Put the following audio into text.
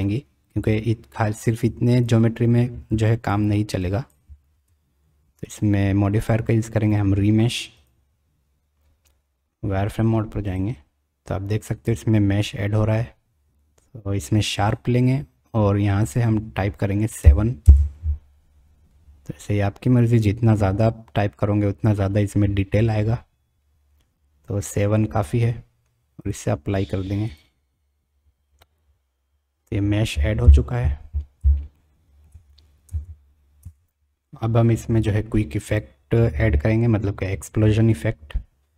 क्योंकि सिर्फ इतने ज्योमेट्री में जो है काम नहीं चलेगा। तो इसमें मॉडिफायर का यूज़ करेंगे हम, रीमेश। वायरफ्रेम मोड पर जाएंगे तो आप देख सकते हो इसमें मैश ऐड हो रहा है। तो इसमें शार्प लेंगे और यहाँ से हम टाइप करेंगे 7। तो ऐसे ही आपकी मर्ज़ी, जितना ज़्यादा आप टाइप करोगे उतना ज़्यादा इसमें डिटेल आएगा। तो 7 काफ़ी है और इससे अप्लाई कर देंगे। तो ये मैश ऐड हो चुका है। अब हम इसमें जो है क्विक इफेक्ट ऐड करेंगे, मतलब कि एक्सप्लोजन इफेक्ट।